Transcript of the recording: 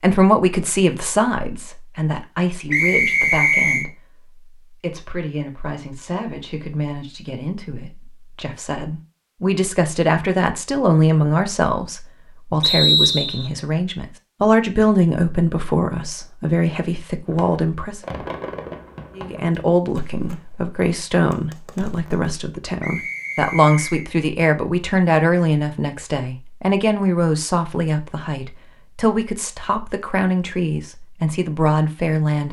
And from what we could see of the sides and that icy ridge at the back end, it's a pretty enterprising savage who could manage to get into it, Jeff said. We discussed it after that, still only among ourselves, while Terry was making his arrangements. A large building opened before us, a very heavy, thick-walled, impressive, big and old-looking, of gray stone, not like the rest of the town. That long sweep through the air, but we turned out early enough next day, and again we rose softly up the height, till we could stop the crowning trees and see the broad, fair land